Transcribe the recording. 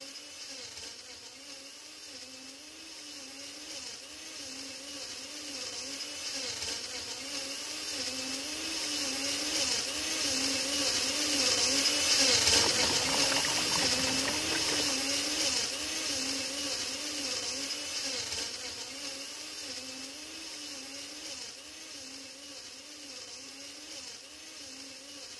(no speech)